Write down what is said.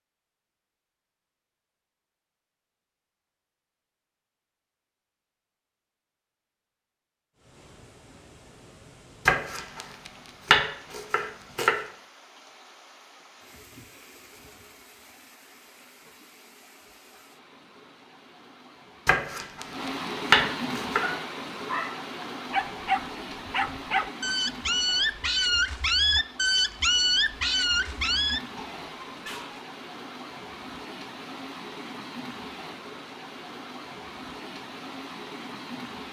(no speech)